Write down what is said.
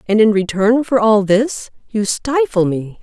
And in return for all this, you stifle me.